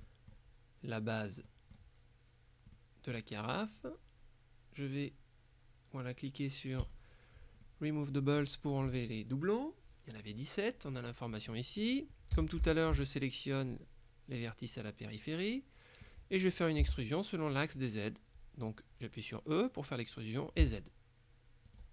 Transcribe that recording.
la base de la carafe. Je vais cliquer sur Remove Doubles pour enlever les doublons. Il y en avait 17, on a l'information ici. Comme tout à l'heure, je sélectionne les vertices à la périphérie et je vais faire une extrusion selon l'axe des Z. Donc j'appuie sur E pour faire l'extrusion et Z.